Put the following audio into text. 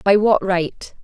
By what right?